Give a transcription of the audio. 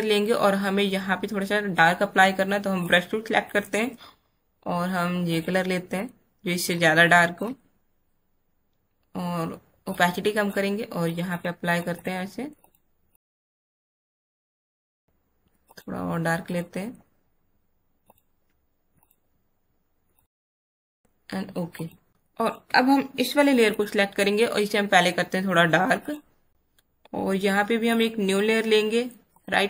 लेंगे और हमें यहाँ पे थोड़ा सा डार्क अप्लाई करना है, तो हम ब्रश टूल सेलेक्ट करते हैं और हम ये कलर लेते हैं जो इससे ज्यादा डार्क हो और ओपेसिटी कम करेंगे और यहाँ पे अप्लाई करते हैं। ऐसे थोड़ा और डार्क लेते हैं एंड ओके। और अब हम इस वाले लेयर को सिलेक्ट करेंगे और इसे हम पहले करते हैं थोड़ा डार्क और यहाँ पे भी हम एक न्यू लेयर लेंगे, राइट